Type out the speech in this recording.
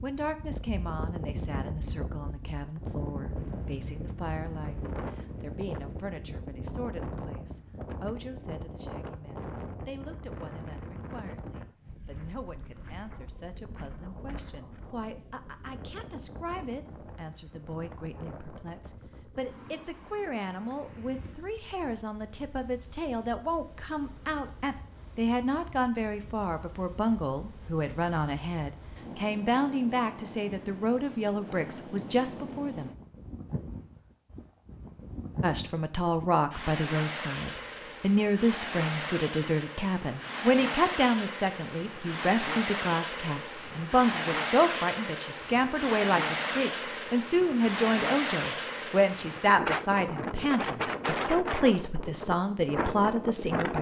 When darkness came on and they sat in a circle on the cabin floor, facing the firelight, there being no furniture of any sort in the place, Ojo said to the Shaggy Man. They looked at one another inquiringly, but no one could answer such a puzzling question. "Why, I can't describe it," answered the boy, greatly perplexed, "but it's a queer animal with 3 hairs on the tip of its tail that won't come out and—" They had not gone very far before Bungle, who had run on ahead, came bounding back to say that the road of yellow bricks was just before them, crushed from a tall rock by the roadside, and near this spring stood a deserted cabin. When he cut down the second leap he rescued the glass cat, and Bungle was so frightened that she scampered away like a streak, and soon had joined Ojo, when she sat beside him panting. He was so pleased with this song that he applauded the singer by